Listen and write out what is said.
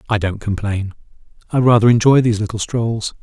I don't complain. I rather enjoy these little strolls.